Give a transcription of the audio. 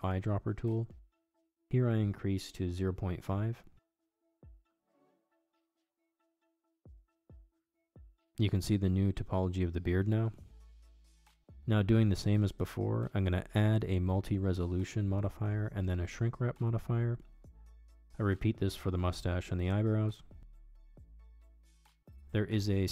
eyedropper tool. Here I increase to 0.5. You can see the new topology of the beard now. Now doing the same as before, I'm going to add a multi-resolution modifier and then a shrink wrap modifier. I repeat this for the mustache and the eyebrows. There is a